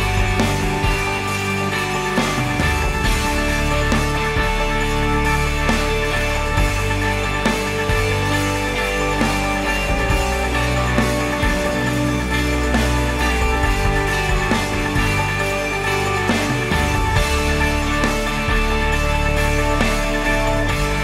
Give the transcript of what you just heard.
(no speech)